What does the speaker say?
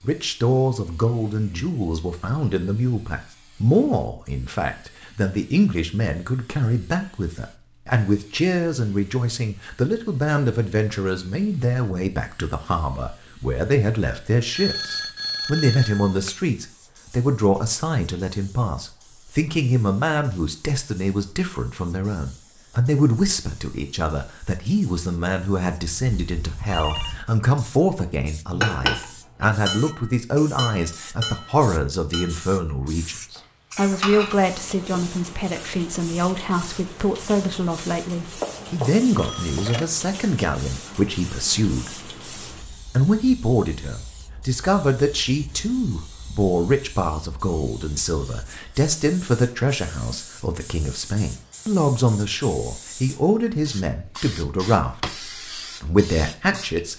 Rich stores of gold and jewels were found in the mule packs, more, in fact, than the English men could carry back with them, and with cheers and rejoicing the little band of adventurers made their way back to the harbor, where they had left their ships. When they met him on the streets they would draw aside to let him pass, thinking him a man whose destiny was different from their own, and they would whisper to each other that he was the man who had descended into hell and come forth again alive, and had looked with his own eyes at the horrors of the infernal regions. I was real glad to see Jonathan's paddock fence and the old house we'd thought so little of lately. He then got news of a second galleon, which he pursued, and when he boarded her, discovered that she too bore rich bars of gold and silver, destined for the treasure house of the King of Spain. Logs on the shore, he ordered his men to build a raft, and with their hatchets